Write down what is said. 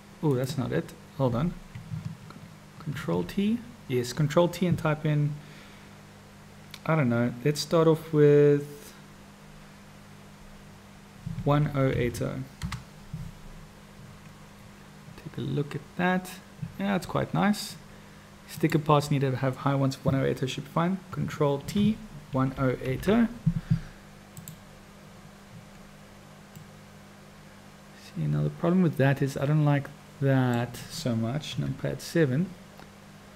Oh, that's not it. Hold on. Control T. Yes, Control T and type in, I don't know, let's start off with 1080. Take a look at that. Yeah, it's quite nice. Sticker parts need to have high ones. 1080 should be fine. Control T, 1080. See, now the problem with that is I don't like that so much. Numpad 7.